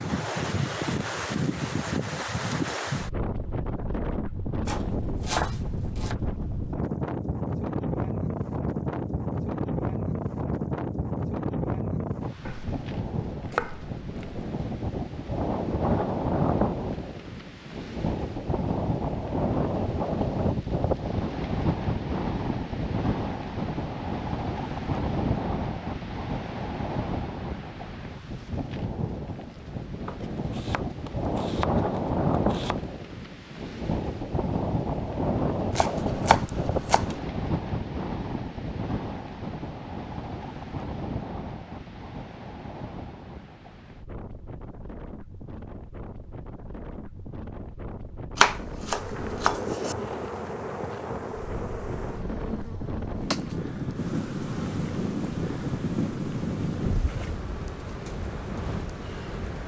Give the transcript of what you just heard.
(no speech)